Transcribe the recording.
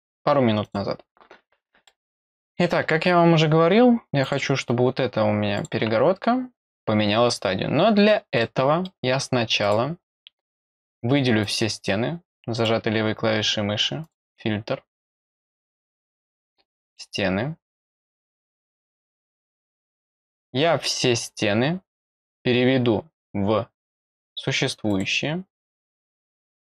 пару минут назад. Итак, как я вам уже говорил, я хочу, чтобы вот эта у меня перегородка поменяла стадию. Но для этого я сначала выделю все стены, зажатой левой клавишей мыши, фильтр, стены. Я все стены переведу в существующие.